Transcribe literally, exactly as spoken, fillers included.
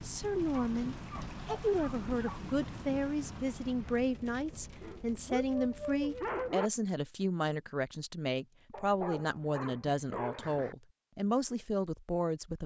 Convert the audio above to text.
Sir Norman, have you ever heard of good fairies visiting brave knights and setting them free? Edison had a few minor corrections to make, probably not more than a dozen all told, and mostly filled with boards with